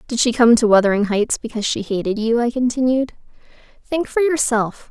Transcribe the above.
Did she come to Wuthering Heights because she hated you? I continued. Think for yourself.